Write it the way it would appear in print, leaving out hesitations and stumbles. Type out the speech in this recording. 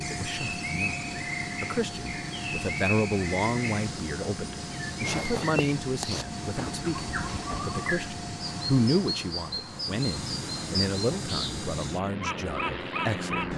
It was shut, no. A Christian with a venerable long white beard opened it, and she put money into his hand without speaking. But the Christian, who knew what she wanted, went in, and in a little time brought a large jug of excellent